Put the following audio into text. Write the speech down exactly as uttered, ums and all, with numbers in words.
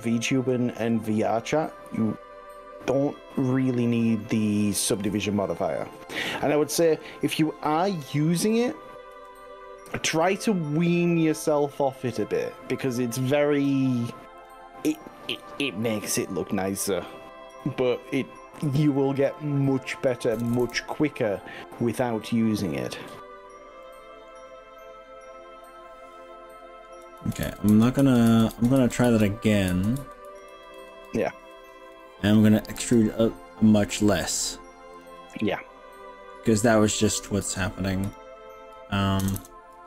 VTubing and V R chat, you don't really need the subdivision modifier. And I would say if you are using it, try to wean yourself off it a bit, because it's very it it, it makes it look nicer, but it you will get much better much quicker without using it. Okay, I'm not gonna I'm gonna try that again. Yeah. And I'm gonna extrude a, a much less. Yeah. Because that was just what's happening. Um